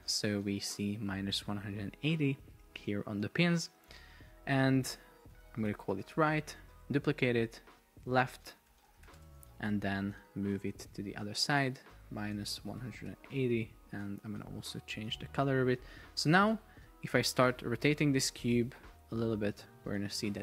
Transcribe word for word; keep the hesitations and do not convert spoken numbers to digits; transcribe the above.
So we see minus one hundred eighty here on the pins, and I'm going to call it right, duplicate it, left, and then move it to the other side, minus one hundred eighty, and I'm going to also change the color of it. So now if I start rotating this cube a little bit, we're going to see that